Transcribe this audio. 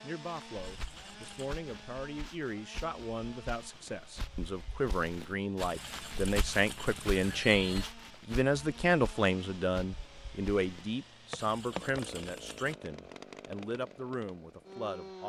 Near Bothell, this morning a party of Eries shot one without success. Of quivering green light. Then they sank quickly and changed, even as the candle flames had done, into a deep, somber crimson that strengthened and lit up the room with a flood of